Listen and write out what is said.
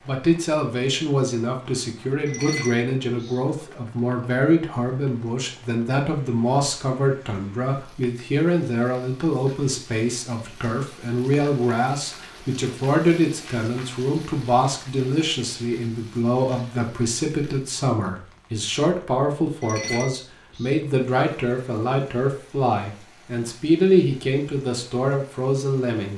but its elevation was enough to secure a good drainage and a growth of more varied herb and bush than that of the moss-covered tundra, with here and there a little open space of turf and real grass, which afforded its tenants room to bask deliciously in the glow of the precipitate summer. His short, powerful forepaws made the dry turf and light turf fly, and speedily he came to the store of frozen lemming.